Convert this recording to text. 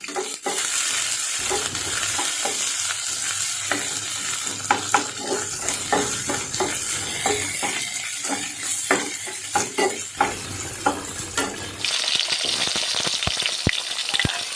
(no speech)